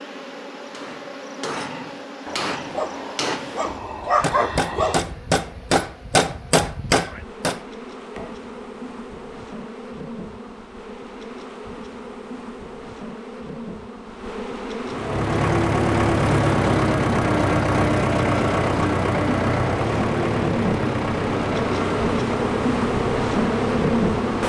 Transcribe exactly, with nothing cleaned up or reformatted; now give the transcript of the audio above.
(no speech)